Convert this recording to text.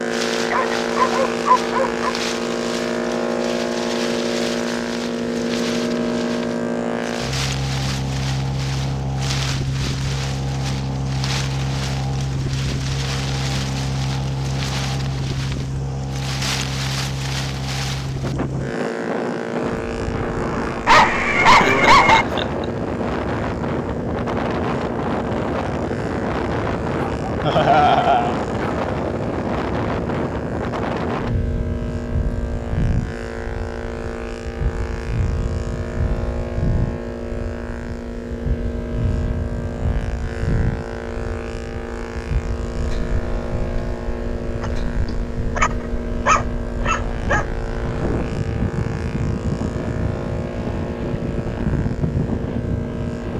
(no speech)